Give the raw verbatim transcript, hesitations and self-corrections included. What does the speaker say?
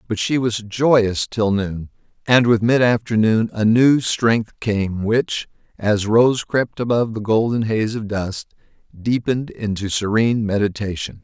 but she was joyous till noon. And with mid-afternoon a new strength came, which, as rose crept above the golden haze of dust, deepened into serene meditation.